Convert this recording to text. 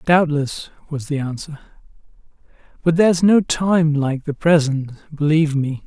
"Doubtless," was the answer. "But there's no time like the present, believe me.